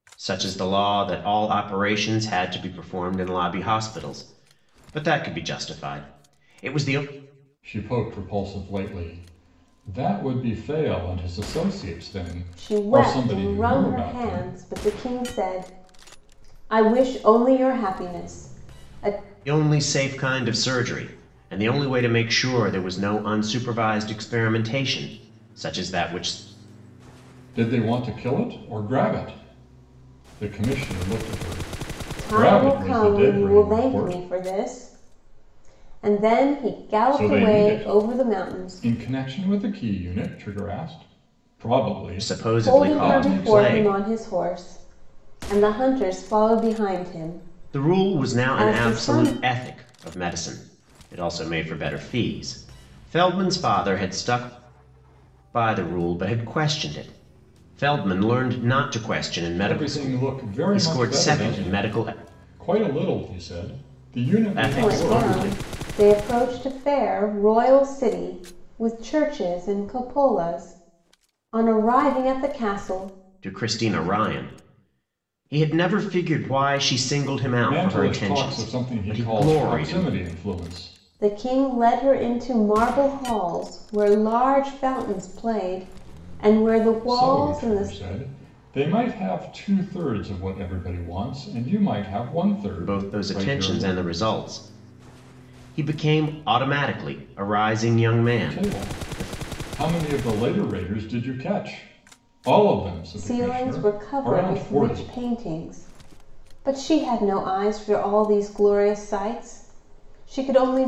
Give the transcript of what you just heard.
such as the law that all operations had to be performed in lobby hospitals. But that could be justified. It was the... She poked Repulsive lightly. That would be Fael and his associates then. She wept and wrung her hands, but the king said, I wish only your happiness. The only safe kind of surgery, and the only way to make sure there was no unsupervised experimentation, such as that which... Did they want to kill it or grab it? The commissioner looked at her. Time will come when you will thank me for this. And then he galloped away over the mountains. In connection with the key unit, Trigger asked. Probably. Supposedly caused the plague. Before him on his horse, and the hunters followed behind him. The rule was now an absolute ethic of medicine. It also made for better fees. Feldman's father had stuck by the rule, but had questioned it. Feldman learned not to question in medical school. He scored second in medical... Quite a little, he said. The unit ethics down, they approached a fair, royal city with churches and cupolas. On arriving at the castle... To Christina Ryan. He had never figured why she singled him out for her attentions, but he gloried in influence. The king led her into marble halls where large fountains played, and where the walls and the... said, they might have 2/3 of what everybody wants, and you might have 1/3. Both those attentions and the results. He became automatically a rising young man. How many of the later raiders did you catch? All of them, said the ceilings were covered with rich paintings. But she had no eyes for all these glorious sights. She could only